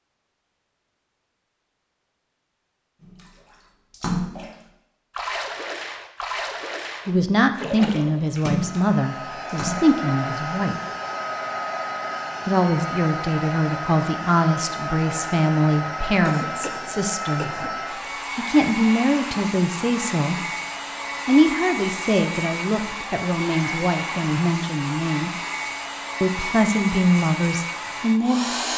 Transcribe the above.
He was not thinking of his wife's mother. He was thinking of his wife. It always irritated her to call the honest Brace family parents, sister. I can't be married till they say so. I need hardly say that I looked at Romaine's wife when he mentioned the name. They were pleasant being lovers, and then